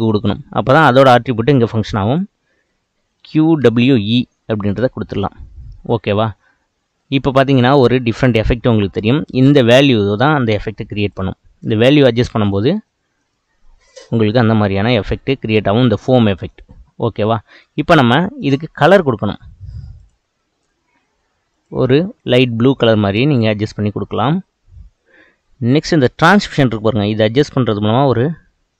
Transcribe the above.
கொடுக்கணும். அப்போ தான் அதோட ஆட்ரிபியூட் இங்கே ஃபங்க்ஷன் ஆகும். QWE அப்படின்றத கொடுத்துடலாம். ஓகேவா? இப்போ பார்த்தீங்கன்னா ஒரு டிஃப்ரெண்ட் எஃபெக்ட் உங்களுக்கு தெரியும். இந்த வேல்யூ தான் அந்த எஃபெக்ட்டை க்ரியேட் பண்ணும். இந்த வேல்யூ அட்ஜஸ்ட் பண்ணும்போது உங்களுக்கு அந்த மாதிரியான எஃபெக்ட்டு க்ரியேட் ஆகும், இந்த ஃபோம் எஃபெக்ட். ஓகேவா? இப்போ நம்ம இதுக்கு கலர் கொடுக்கணும். ஒரு லைட் ப்ளூ கலர் மாதிரி நீங்கள் அட்ஜஸ்ட் பண்ணி கொடுக்கலாம். நெக்ஸ்ட் இந்த டிரான்ஸ்மிஷன் இருக்கு பாருங்கள், இதை அட்ஜஸ்ட் பண்ணுறது மூலமாக ஒரு